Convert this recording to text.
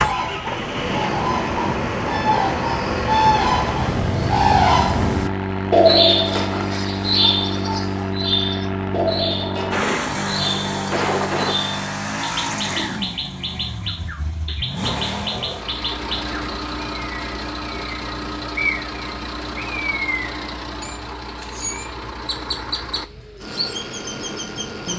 (no speech)